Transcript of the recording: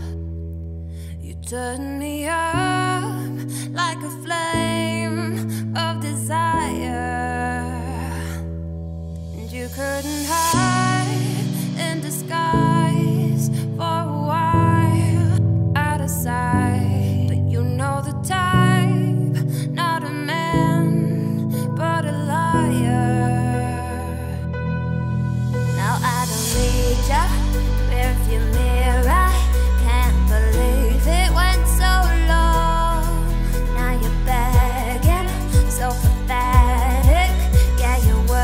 You turn me up like a flame of desire, and you couldn't hide in disguise for a while, out of sight. But you know the type, not a man, but a liar. Now I don't need ya, rearview mirror. Can't believe it went so long. Now you're begging, so pathetic. Yeah, you were